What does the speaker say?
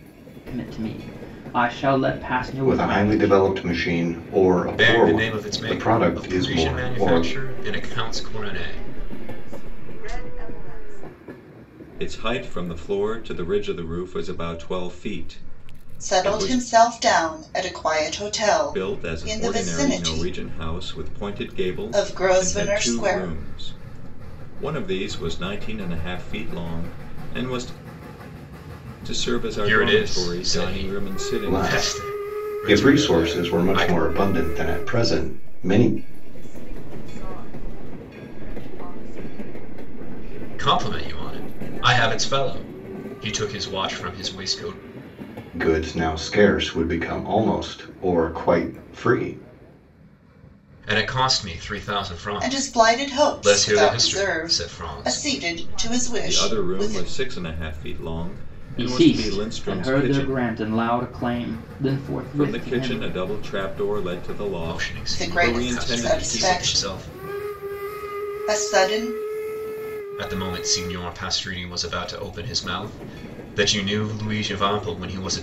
Commit to me. I shall let pass no with a highly developed machine or a poor one. The name of its maker, the product is more manufacturer in accounts coronet. Its height from the floor to the ridge of the roof was about 12 feet. Settled himself down at a quiet hotel built as in the vicinity Norwegian house with pointed gables of Grosvenor Square. Rooms. One of these was 19.5 feet long and was to serve as our dormitory, dining room, and sitting room. If resources were much more abundant than at present, many compliment you on it. I have its fellow. He took his watch from his waistcoat. Goods now scarce would become almost or quite free. And it cost me 3,000 francs. And his blighted hopes, let's hear the history, said Franz, acceded to his wish. The other room was 6.5 feet long. He ceased and heard their grant and loud acclaim. Then forthwith from the kitchen, a double trapdoor led to the loft. The greatest satisfaction. A sudden. At the moment Signor Pastrini was about to open his mouth, that you knew Louis Javanpel when he was a